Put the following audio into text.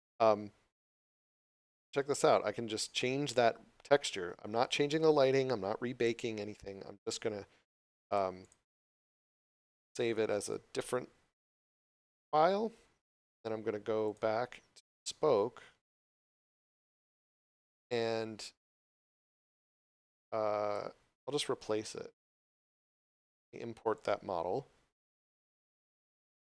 check this out. I can just change that texture. I'm not changing the lighting. I'm not rebaking anything. I'm just going to save it as a different file. Then I'm going to go back to Spoke and I'll just replace it. Import that model.